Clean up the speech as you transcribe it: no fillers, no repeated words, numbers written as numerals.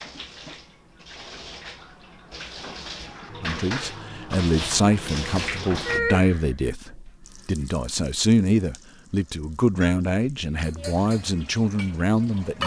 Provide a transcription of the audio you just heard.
and lived safe and comfortable to the day of their death. Didn't die so soon either. Lived to a good round age and had wives and children round them that